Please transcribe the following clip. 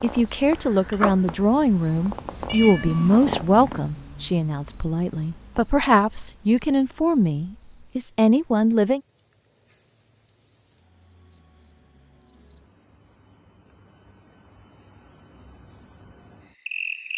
"If you care to look around the drawing room, you will be most welcome," she announced politely. "But perhaps you can inform me, is any one living?"